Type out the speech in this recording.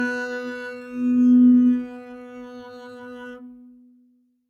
(no speech)